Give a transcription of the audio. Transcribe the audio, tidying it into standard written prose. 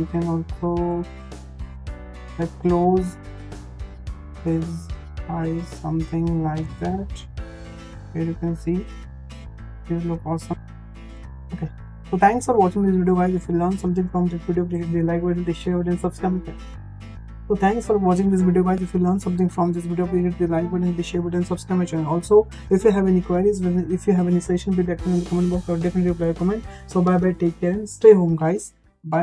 You can also close his eyes, something like that. Here you can see it look awesome. Okay, so thanks for watching this video, guys. If you learned something from this video, please hit the like button, the share button, subscribe. So thanks for watching this video, guys. If you learned something from this video, please hit the like button, hit the share button, subscribe my channel. Also, if you have any queries, if you have any session, please let me know in the comment box or definitely reply a comment. So bye bye, take care and stay home, guys.